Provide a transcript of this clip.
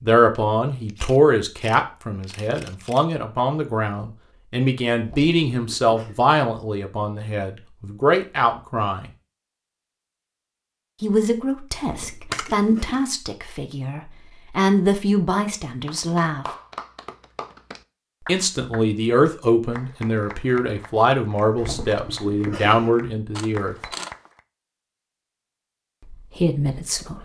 Thereupon he tore his cap from his head and flung it upon the ground, and began beating himself violently upon the head with great outcrying. He was a grotesque, fantastic figure, and the few bystanders laughed. Instantly the earth opened, and there appeared a flight of marble steps leading downward into the earth. He admitted slowly.